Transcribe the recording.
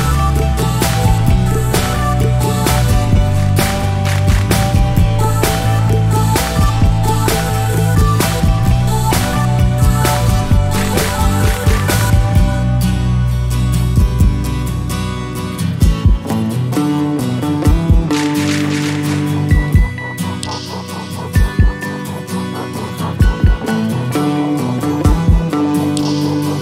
(no speech)